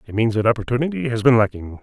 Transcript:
It means that opportunity has been lacking.